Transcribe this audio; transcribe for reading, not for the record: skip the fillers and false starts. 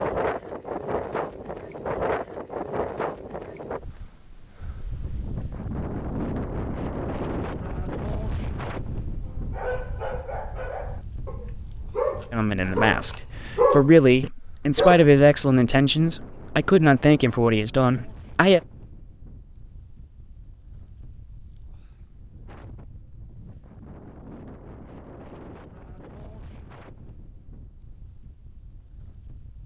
Gentleman in the mask. For really, in spite of his excellent intentions, I could not thank him for what he has done.